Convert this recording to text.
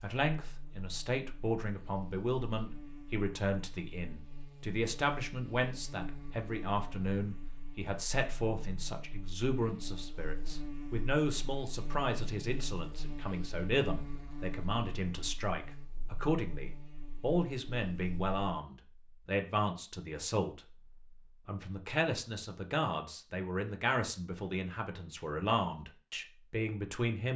At length, in a state bordering upon bewilderment, he returned to the inn, to the establishment whence, that every afternoon, he had set forth in such exuberance of spirits. With no small surprise at his insolence in coming so near them, they commanded him to strike. Accordingly, all his men being well armed, they advanced to the assault; and from the carelessness of the guards, they were in the garrison before the inhabitants were alarmed, which, being between him